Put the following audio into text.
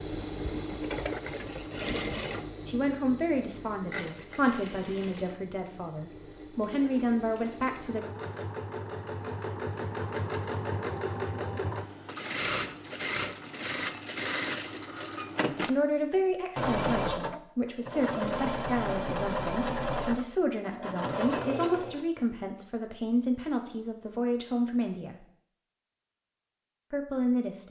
She went home very despondently, haunted by the image of her dead father, while Henry Dunbar went back to the... and ordered a very excellent luncheon, which was served in the best style at the Dolphin, and a sojourn at the Dolphin is almost a recompense for the pains and penalties of the voyage home from India. Purple in the distance.